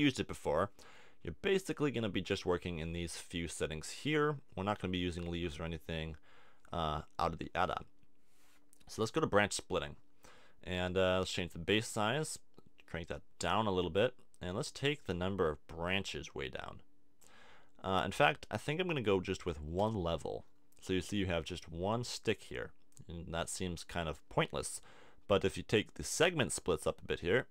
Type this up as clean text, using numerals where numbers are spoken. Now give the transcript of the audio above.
used it before, you're basically going to be just working in these few settings here. We're not going to be using leaves or anything out of the add-on. So let's go to branch splitting, and let's change the base size, crank that down a little bit, and let's take the number of branches way down. In fact, I think I'm going to go just with one level. So you see you have just one stick here, and that seems kind of pointless. But if you take the segment splits up a bit here,